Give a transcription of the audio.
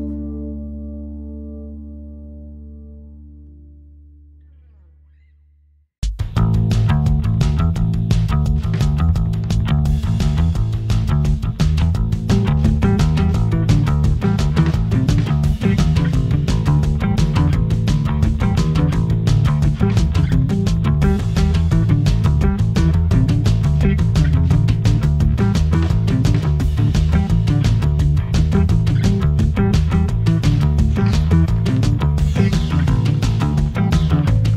(no speech)